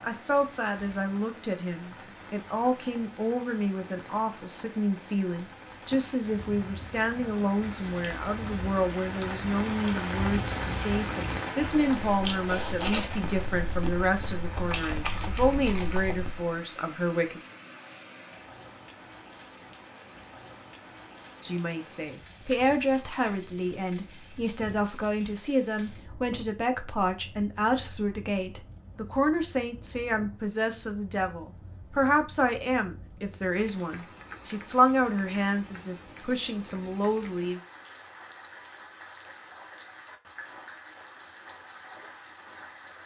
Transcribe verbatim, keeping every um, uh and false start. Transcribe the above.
I felt that as I looked at him. It all came over me with an awful sickening feeling, just as if we were standing alone somewhere out of the world where there was no need of words to say things. This Min Palmer must at least be different from the rest of the Cornerites, if only in the greater force of her wickedness, you might say. Pierre dressed hurriedly and, instead of going to see them, went to the back porch and out through the gate. The Corner Saints say I'm possessed of the devil. Perhaps I am, if there is one. She flung out her hands as if pushing some loathly